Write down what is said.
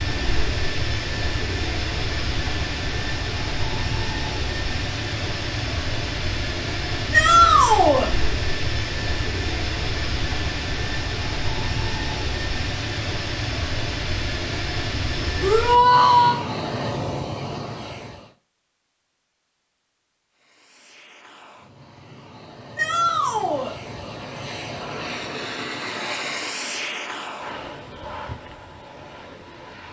No!